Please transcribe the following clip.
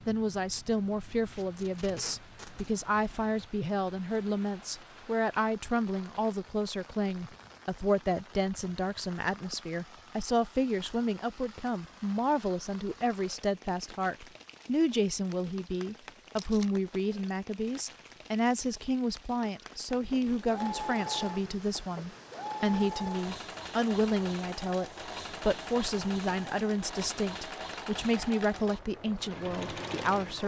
Then was I still more fearful of the abyss, because I fires beheld and heard laments, whereat I, trembling all the closer cling athwart that dense and darksome atmosphere, I saw a figure swimming upward come, marvellous unto every steadfast heart. New Jason will he be, of whom we read in Maccabees, and as his king was pliant, so he who governs France shall be to this one. And he to me, unwillingly I tell it, but forces me thine utterance distinct, which makes me recollect the ancient world, the outer